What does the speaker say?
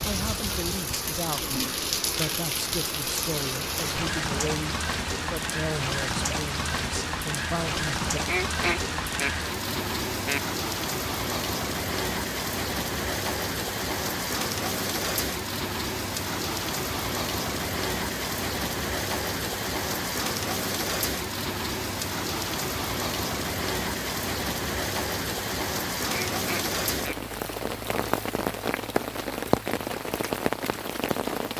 I haven't the least doubt that that's Skipper's story as moving away from Elmer's wings and bounding